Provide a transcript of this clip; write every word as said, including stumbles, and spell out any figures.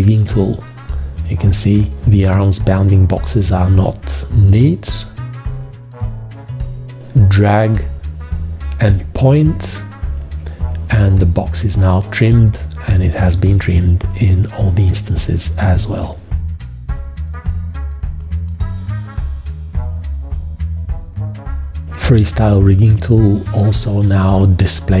tool. You can see the arms bounding boxes are not neat. Drag and point, and the box is now trimmed, and it has been trimmed in all the instances as well. Freestyle rigging tool also now displays